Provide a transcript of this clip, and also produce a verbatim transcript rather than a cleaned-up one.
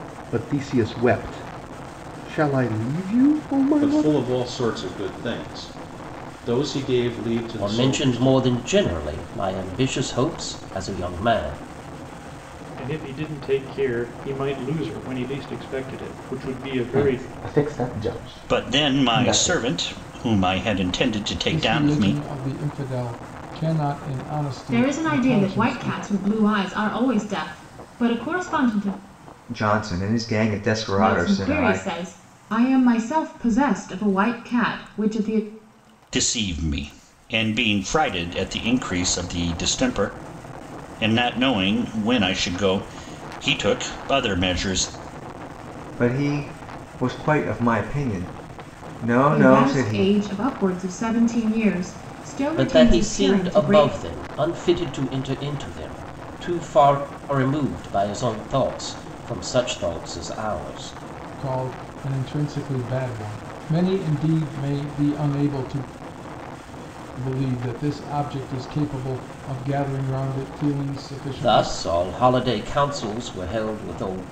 But Theseus wept. Shall I leave you, O my But mother? Full of all sorts of good things. Those he gave leave to the soldiers. Or mentioned more than generally my ambitious hopes as a young man. And if he didn't take care, he might lose her when he least expected it, which would be a very... I fixed that, Judge. But then my That's servant, it. whom I had intended to take this down with me... Of the infidel cannot in honesty... There is an idea that white cats with blue eyes are always deaf, but a correspondent of... Johnson and his gang of desperados and I... says, I am myself possessed of a white cat, which at the... deceived me, and being frighted at the increase of the distemper, and not knowing when I should go, he took other measures. But he was quite of my opinion. No, no, said he. age of upwards of seventeen years, still but that he seemed above them, unfitted to enter into them, too far removed by his own thoughts from such thoughts as ours. Called an intrinsically bad one. Many indeed may be unable to believe that this object is capable of gathering round it feelings sufficient. Thus all holiday councils were held with old